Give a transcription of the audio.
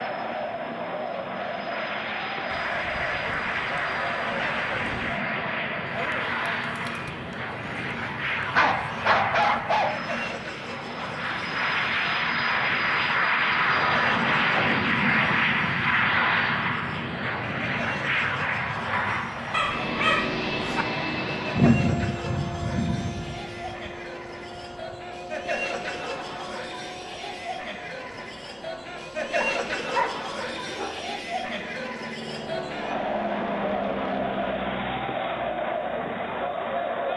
(no speech)